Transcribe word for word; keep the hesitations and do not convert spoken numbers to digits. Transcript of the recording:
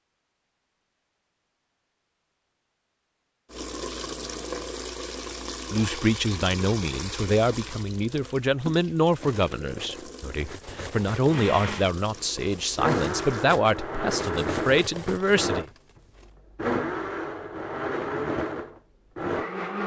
Loose breeches by no means, for they are becoming neither for gentlemen nor for governors. Lordy, for not only art thou not sage silence, but thou art pestilent prate and perversity.